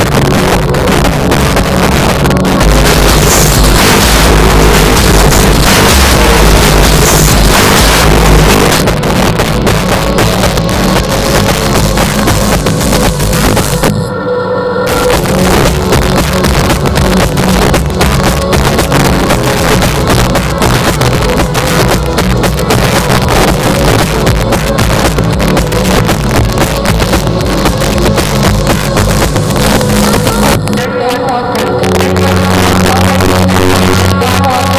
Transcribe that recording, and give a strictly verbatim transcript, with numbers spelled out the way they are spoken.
(no speech)